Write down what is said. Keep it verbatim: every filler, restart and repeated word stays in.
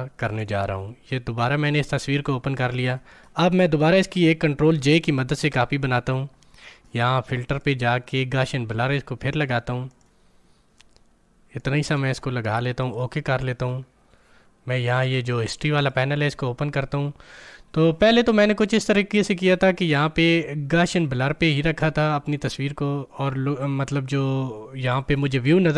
करने जा रहा हूँ। ये दोबारा मैंने इस तस्वीर को ओपन कर लिया। अब मैं दोबारा इसकी एक कंट्रोल जे की मदद से कापी बनाता हूँ। यहाँ फ़िल्टर पे जाके गाशियन ब्लर इसको फिर लगाता हूँ। इतना ही सा मैं इसको लगा लेता हूँ, ओके कर लेता हूँ। मैं यहाँ ये जो हिस्ट्री वाला पैनल है इसको ओपन करता हूँ। तो पहले तो मैंने कुछ इस तरीके से किया था कि यहाँ पे गाशियन ब्लर पे ही रखा था अपनी तस्वीर को, और मतलब जो यहाँ पे मुझे व्यू नज़र